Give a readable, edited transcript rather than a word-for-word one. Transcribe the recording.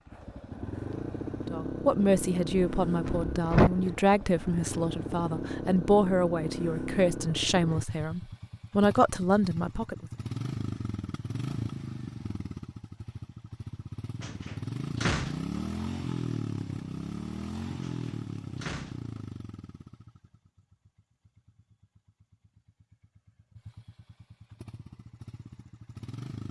What mercy had you upon my poor darling when you dragged her from her slaughtered father and bore her away to your accursed and shameless harem? When I got to London, my pocket was...